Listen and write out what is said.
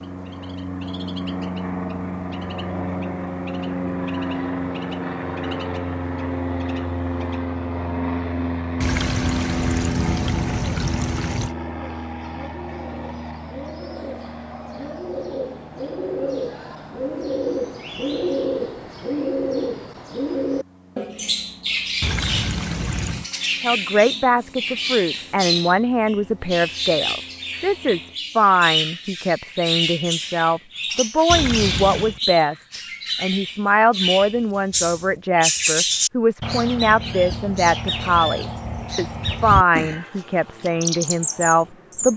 Held great baskets of fruit, and in one hand was a pair of scales. "This is fine," he kept saying to himself. The boy knew what was best, and he smiled more than once over at Jasper, who was pointing out this and that to Polly. "This is fine," he kept saying to himself. The